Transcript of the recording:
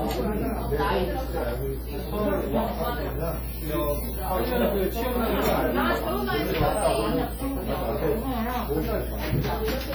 (no speech)